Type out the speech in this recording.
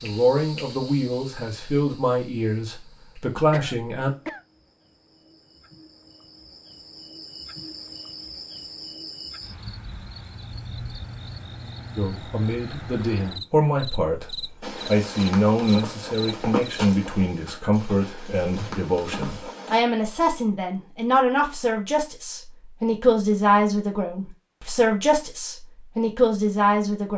The roaring of the wheels has filled my ears, the clashing and amid the din. For my part, I see no necessary connection between discomfort and devotion. I am an assassin, then, and not an officer of justice. And he closed his eyes with a groan. Officer of justice. And he closed his eyes with a groan.